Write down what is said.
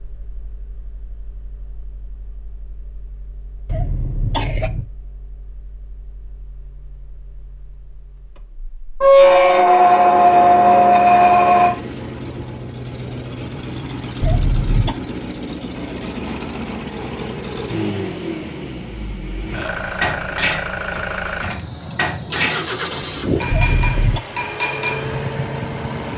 (no speech)